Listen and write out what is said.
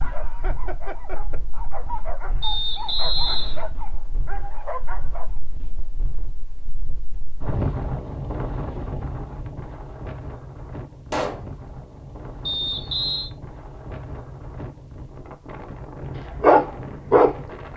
(no speech)